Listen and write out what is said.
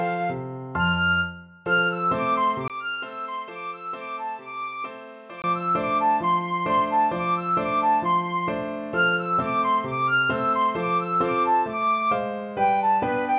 (no speech)